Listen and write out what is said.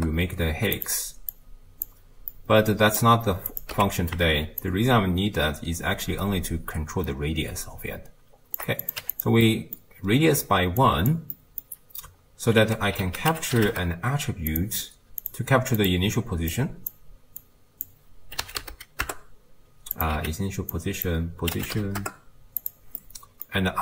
to make the helix. But that's not the function today. The reason I need that is actually only to control the radius of it. Okay, so we radius by 1 so that I can capture an attribute to capture the initial position. Initial position, and